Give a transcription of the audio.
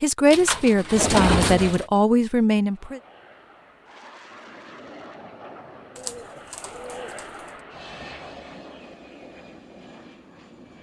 His greatest fear at this time was that he would always remain in prison.